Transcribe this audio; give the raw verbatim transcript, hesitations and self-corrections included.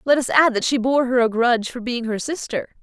Let us add that she bore her a grudge for being her sister.